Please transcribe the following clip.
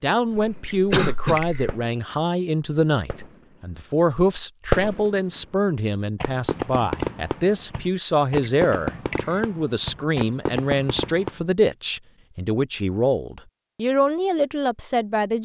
Down went Pew with a cry that rang high into the night, and the four hoofs trampled and spurned him and passed by. At this Pew saw his error, turned with a scream, and ran straight for the ditch, into which he rolled. "You're only a little upset by the